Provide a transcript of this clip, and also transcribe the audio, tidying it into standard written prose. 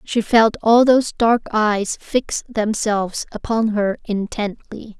She felt all those dark eyes fix themselves upon her intently.